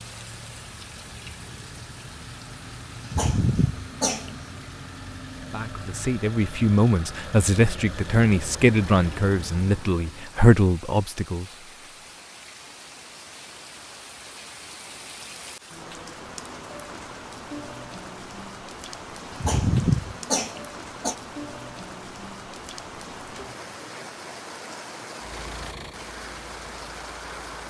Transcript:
Back of the seat every few moments as the district attorney skidded round curves and literally hurdled obstacles.